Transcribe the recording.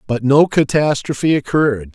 But no catastrophe occurred.